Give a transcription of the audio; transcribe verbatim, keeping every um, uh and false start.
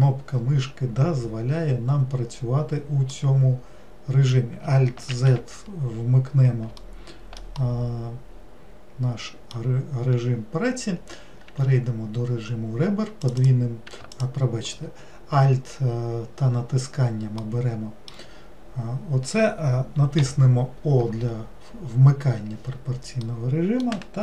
Кнопка мишки дозволяє нам працювати у цьому режимі. Alt-Z вмикнемо а, наш режим праці. Перейдемо до режиму Reber, подвійним, а, пробачте, Alt а, та натисканням оберемо а, оце, а, натиснемо О для вмикання пропорційного режиму та